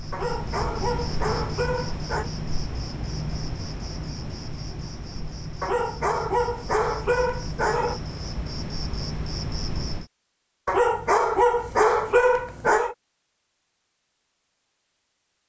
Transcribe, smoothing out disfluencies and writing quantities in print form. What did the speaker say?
(no speech)